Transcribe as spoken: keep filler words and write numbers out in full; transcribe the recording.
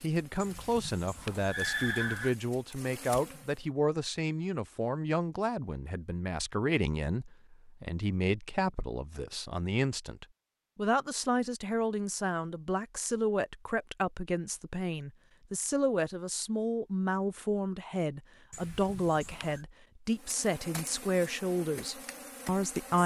He had come close enough for that astute individual to make out that he wore the same uniform young Gladwin had been masquerading in, and he made capital of this on the instant. Without the slightest heralding sound, a black silhouette crept up against the pane, the silhouette of a small, malformed head, a dog-like head, deep set in square shoulders. As far as the eye